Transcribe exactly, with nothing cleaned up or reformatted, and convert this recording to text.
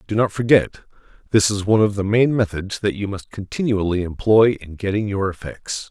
Do not forget, this is one of the main methods that you must continually employ in getting your effects.